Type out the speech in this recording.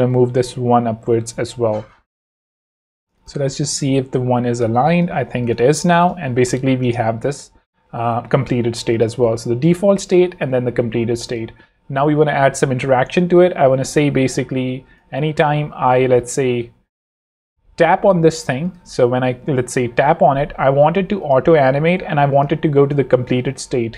move this one upwards as well. So let's just see if the one is aligned. I think it is now, and basically we have this completed state as well. So the default state and then the completed state. Now we want to add some interaction to it. I want to say basically anytime I, let's say, tap on this thing, so when I, let's say, tap on it, I want it to auto animate and I want it to go to the completed state.